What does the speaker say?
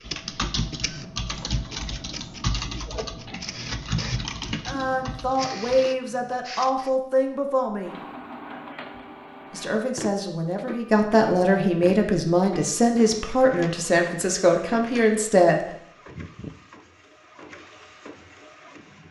Thought waves at that awful thing before me. Mr. Irving says whenever he got that letter, he made up his mind to send his partner to San Francisco and come here instead.